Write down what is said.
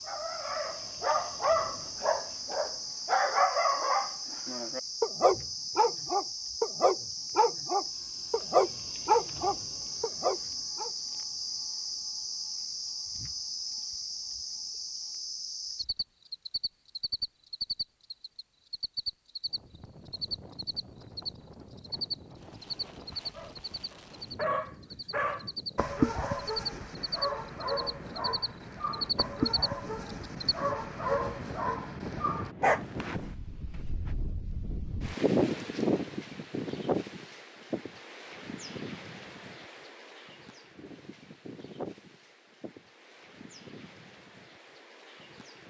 (no speech)